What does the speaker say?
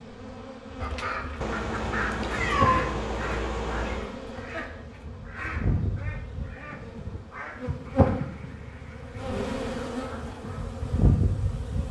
(no speech)